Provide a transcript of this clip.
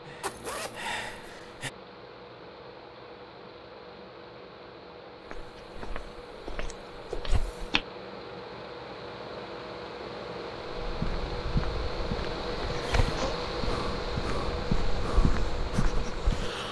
(no speech)